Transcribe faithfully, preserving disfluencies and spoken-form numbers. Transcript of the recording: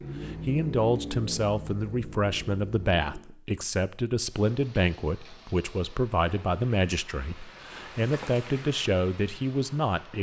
He indulged himself in the refreshment of the bath, accepted a splendid banquet, which was provided by the magistrate, and affected to show that he was not